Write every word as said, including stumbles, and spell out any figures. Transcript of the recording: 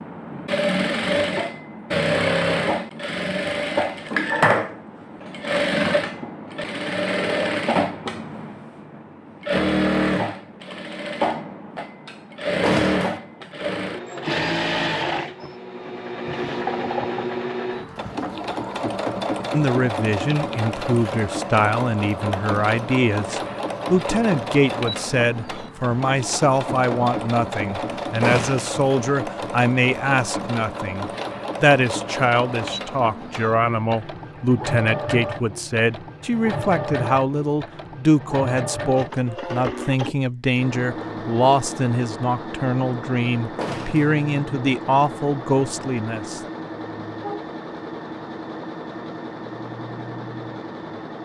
The revision improved her style and even her ideas. Lieutenant Gatewood said, "For myself I want nothing, and as a soldier I may ask nothing." "That is childish talk, Geronimo," Lieutenant Gatewood said. She reflected how little Duco had spoken, not thinking of danger, lost in his nocturnal dream, peering into the awful ghostliness.